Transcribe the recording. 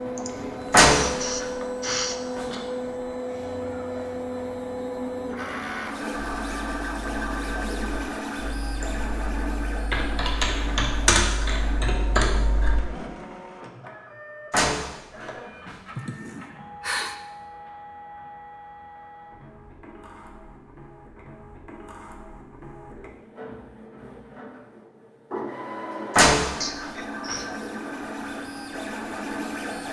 (no speech)